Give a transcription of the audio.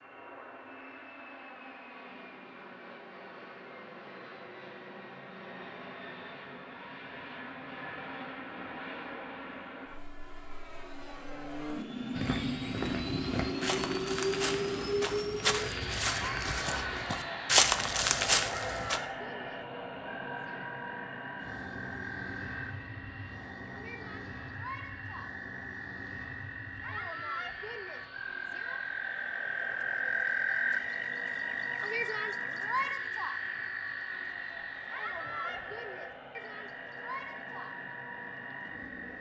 (no speech)